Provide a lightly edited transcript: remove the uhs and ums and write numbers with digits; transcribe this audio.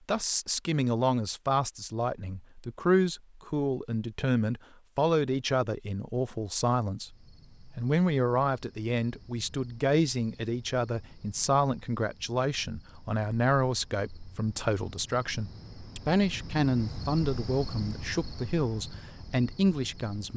Thus skimming along as fast as lightning, the crews, cool and determined, followed each other in awful silence. And when we arrived at the end, we stood gazing at each other in silent congratulation on our narrow escape from total destruction. Spanish cannon thundered welcome that shook the hills, and English guns